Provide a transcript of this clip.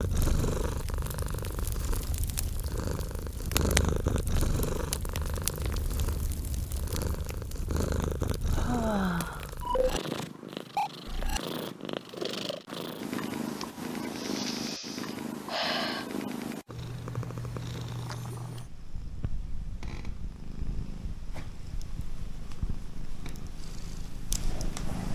(no speech)